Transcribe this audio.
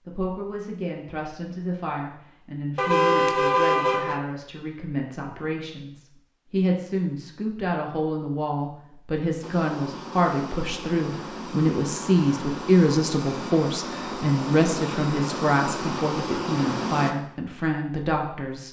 The poker was again thrust into the fire, and in a few minutes was ready for Hatteras to recommence operations. He had soon scooped out a hole in the wall, but his gun was hardly pushed through, when it was seized with irresistible force, and wrested from his grasp before he could even fire. Frank, the doctors,